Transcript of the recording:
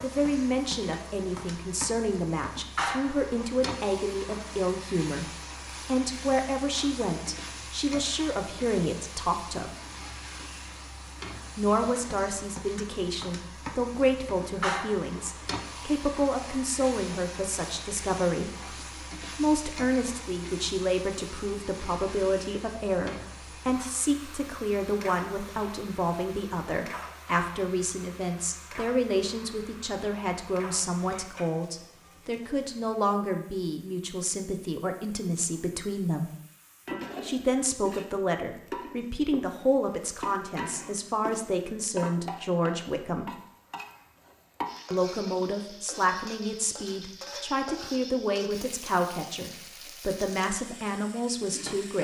The very mention of anything concerning the match threw her into an agony of ill humor, and wherever she went, she was sure of hearing it talked of. Nor was Darcy's vindication, though grateful to her feelings, capable of consoling her for such discovery. Most earnestly did she labor to prove the probability of error, and seek to clear the one without involving the other. After recent events, their relations with each other had grown somewhat cold. There could no longer be mutual sympathy or intimacy between them. She then spoke of the letter, repeating the whole of its contents as far as they concerned George Wickham. The locomotive, slackening its speed, tried to clear the way with its cowcatcher, but the mass of animals was too great.